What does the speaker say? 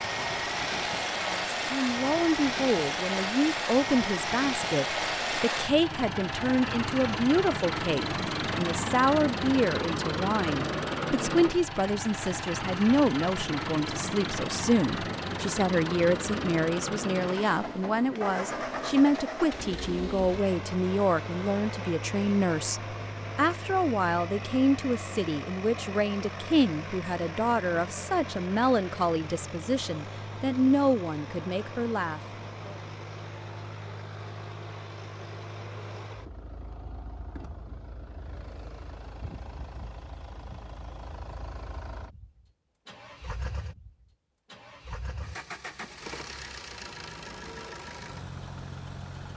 And lo and behold, when the youth opened his basket, the cake had been turned into a beautiful cake, and the sour beer into wine. But Squinty's brothers and sisters had no notion of going to sleep so soon. She said her year at St. Mary's was nearly up, and when it was, she meant to quit teaching and go away to New York and learn to be a trained nurse. After a while, they came to a city in which reigned a king who had a daughter of such a melancholy disposition that no one could make her laugh.